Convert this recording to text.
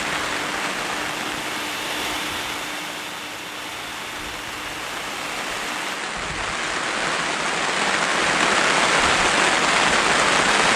(no speech)